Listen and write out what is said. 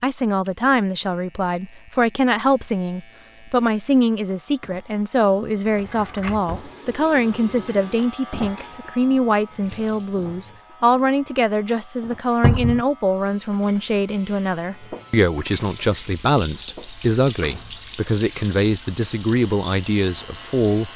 "I sing all the time," the shell replied, "for I cannot help singing. But my singing is a secret, and so is very soft and low." The coloring consisted of dainty pinks, creamy whites, and pale blues, all running together just as the coloring in an opal runs from one shade into another. Which is not justly balanced, is ugly, because it conveys the disagreeable ideas of fall,